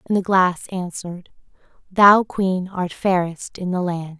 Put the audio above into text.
And the glass answered, Thou, Queen, art fairest in the land.